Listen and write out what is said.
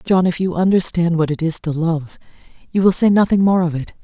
John, if you understand what it is to love, you will say nothing more of it.